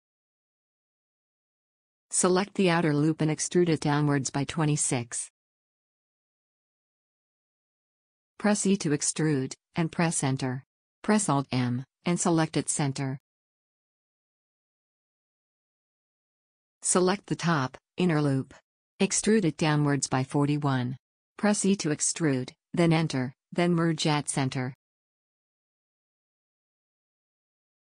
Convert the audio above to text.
Select the outer loop and extrude it downwards by 26. Press E to extrude, and press Enter. Press Alt-M, and select its center. Select the top, inner loop. Extrude it downwards by 41. Press E to extrude, then Enter, then merge at center.